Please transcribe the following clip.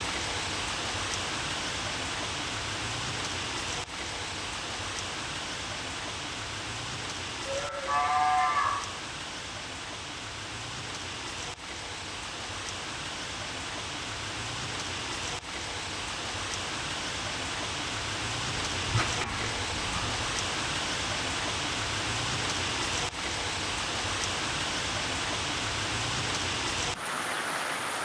(no speech)